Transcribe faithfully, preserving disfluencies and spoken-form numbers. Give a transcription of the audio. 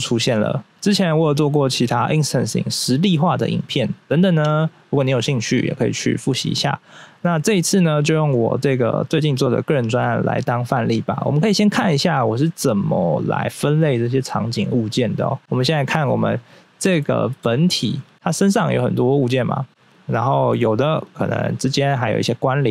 出现了。之前我有做过其他 instancing 实例化的影片等等呢，如果你有兴趣也可以去复习一下。那这一次呢，就用我这个最近做的个人专案来当范例吧。我们可以先看一下我是怎么来分类这些场景物件的哦。我们现在看我们这个本体，它身上有很多物件嘛，然后有的可能之间还有一些关联。